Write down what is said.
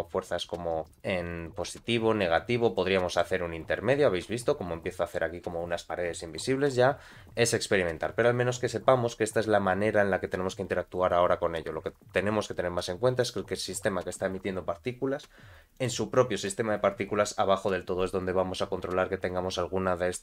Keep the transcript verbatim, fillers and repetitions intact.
fuerzas como en positivo, negativo, podríamos hacer un intermedio, habéis visto como empiezo a hacer aquí como unas paredes invisibles, ya es experimentar, pero al menos que sepamos que esta es la manera en la que tenemos que interactuar ahora con ello. Lo que tenemos que tener más en cuenta es que el sistema que está emitiendo partículas, en su propio sistema de partículas, abajo del todo es donde vamos a controlar que tengamos alguna de estas